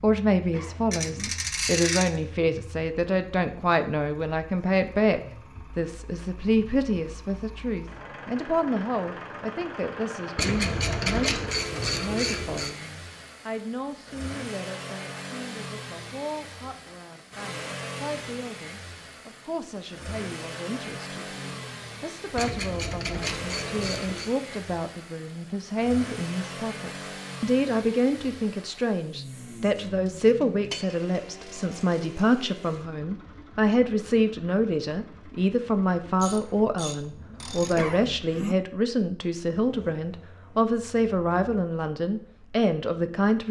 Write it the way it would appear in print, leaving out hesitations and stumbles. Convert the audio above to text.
Or it may be as follows. It is only fair to say that I don't quite know when I can pay it back. This is the plea piteous for the truth. And upon the whole, I think that this is generally most notified. I'd no sooner let it than it seemed as if the whole hot round family cried the elder. Of course I should pay you what interest you do. Mr. Bratterwell got out of his chair and walked about the room with his hands in his pockets. Indeed, I began to think it strange that though several weeks had elapsed since my departure from home, I had received no letter either from my father or Owen, although Rashleigh had written to Sir Hildebrand of his safe arrival in London and of the kind